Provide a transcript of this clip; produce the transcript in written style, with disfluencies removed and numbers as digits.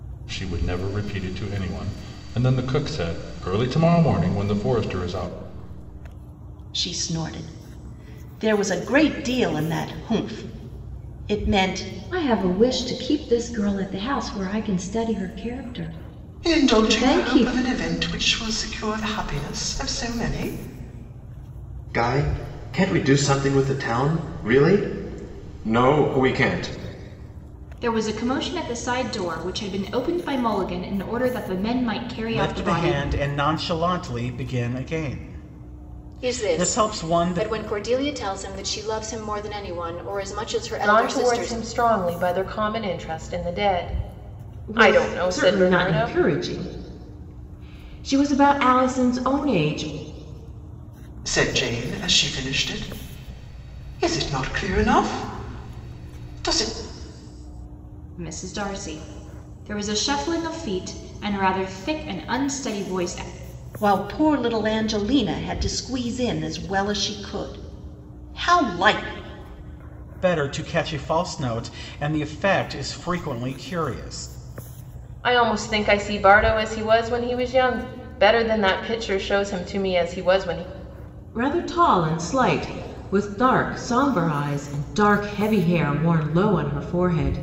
She would never repeat it to anyone. And then the cook said, "Early tomorrow morning when the forester is out." She snorted. There was a great deal in that humph. It meant, I have a wish to keep this girl at the house where I can study her character. In indulging the hope of an event which will secure the happiness of so many. Guy, can't we do something with the town? Really? No, we can't. There was a commotion at the side door, which had been opened by Mulligan in order that the men might carry out the body. Lift the hand and nonchalantly begin again. Is this helps one that when Cordelia tells him that she loves him more than anyone, or as much as her elder sisters, drawn towards him strongly by their common interest in the dead. I don't know, said Bernardo. Not encouraging. She was about Allison's own age, said Jane as she finished it. Is it not clear enough? Does it? Mrs. Darcy. There was a shuffling of feet and a rather thick and unsteady voice, while poor little Angelina had to squeeze in as well as she could. How likely! Better to catch a false note, and the effect is frequently curious. I almost think I see Bardo as he was when he was young, better than that picture shows him to me as he was when he... Rather tall and slight, with dark, somber eyes and dark, heavy hair worn low on her forehead.